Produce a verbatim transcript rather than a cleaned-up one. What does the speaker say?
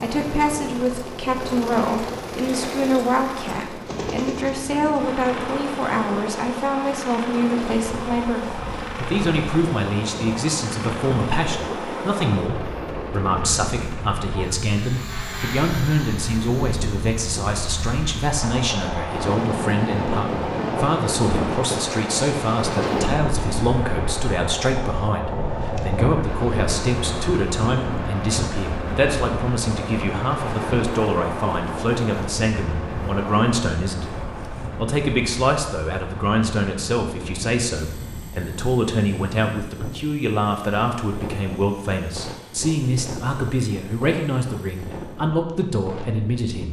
I took passage with Captain Rowe in the schooner Wildcat, and after a sail of about twenty-four hours, I found myself near the place of my birth. These only prove, my liege, the existence of a former passion, nothing more, remarked Suffolk after he had scanned them. But young Herndon seems always to have exercised a strange fascination over his older friend and partner. Father saw him cross the street so fast that the tails of his long coat stood out straight behind, then go up the courthouse steps two at a time and disappear. That's like promising to give you half of the first dollar I find floating up in Sangamon on a grindstone, isn't it? I'll take a big slice, though, out of the grindstone itself, if you say so. And the tall attorney went out with the peculiar laugh that afterward became world famous. Seeing this, Arquebusier, who recognised the ring, unlocked the door and admitted him.